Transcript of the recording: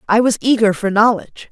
I was eager for knowledge.